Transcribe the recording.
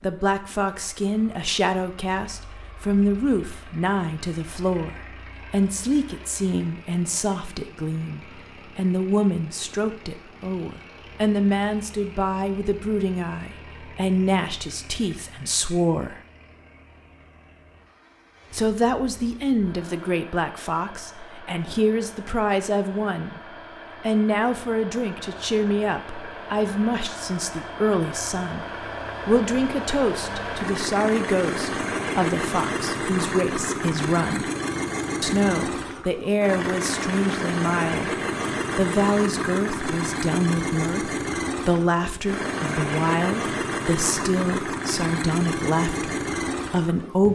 The black fox skin a shadow cast from the roof nigh to the floor, and sleek it seemed, and soft it gleamed, and the woman stroked it o'er. And the man stood by with a brooding eye, and gnashed his teeth and swore. So that was the end of the great black fox, and here is the prize I've won. And now for a drink to cheer me up, I've mushed since the early sun. We'll drink a toast to the sorry ghost of the fox whose race is run. Snow, the air was strangely mild, the valley's girth was done with mirth, the laughter of the wild, the still, sardonic laughter of an ogre.